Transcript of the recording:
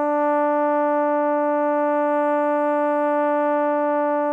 (no speech)